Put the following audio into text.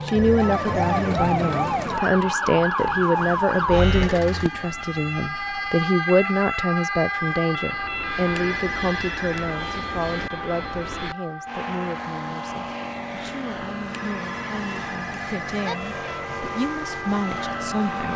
She knew enough about him by now to understand that he would never abandon those who trusted in him, that he would not turn his back from danger, and leave the Comte de Tournai to fall into the bloodthirsty hands that knew of no mercy. Sure, I know only how to fit in, but you must manage it somehow.